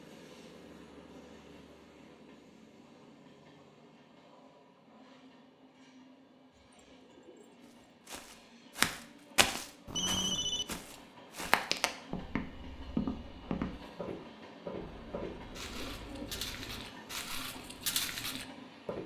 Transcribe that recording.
(no speech)